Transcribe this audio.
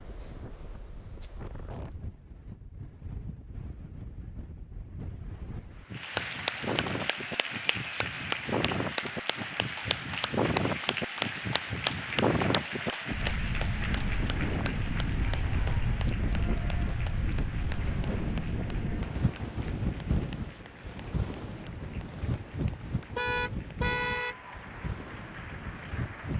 (no speech)